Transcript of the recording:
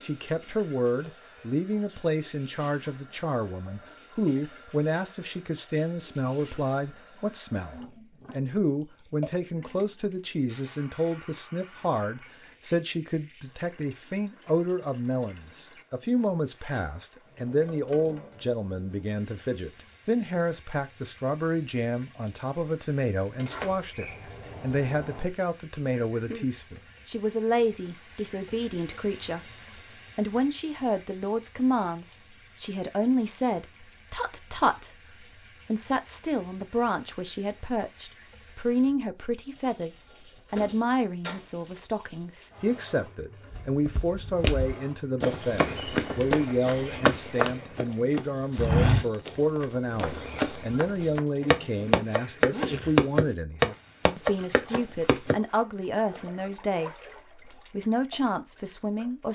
She kept her word, leaving the place in charge of the charwoman, who, when asked if she could stand the smell, replied, "What smell?" and who, when taken close to the cheeses and told to sniff hard, said she could detect a faint odor of melons. A few moments passed, and then the old gentleman began to fidget. Then Harris packed the strawberry jam on top of a tomato and squashed it, and they had to pick out the tomato with a teaspoon. She was a lazy, disobedient creature, and when she heard the Lord's commands, she had only said, "Tut, tut," and sat still on the branch where she had perched, preening her pretty feathers and admiring her silver stockings. He accepted, and we forced our way into the buffet, where we yelled and stamped and waved our umbrellas for a quarter of an hour, and then a young lady came and asked us if we wanted anything. It's been a stupid and ugly earth in those days, with no chance for swimming or